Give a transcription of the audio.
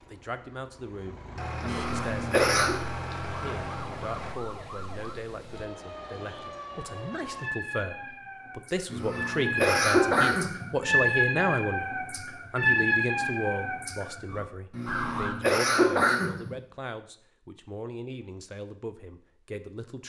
They dragged him out of the room and up the stairs. Here, in a dark corner where no daylight could enter, they left him. What a nice little fur! But this was what the tree couldn't bear to eat. What shall I hear now, I wonder? And he leaned against the wall, lost in reverie. The red clouds, which morning and evening sailed above him, gave the little tree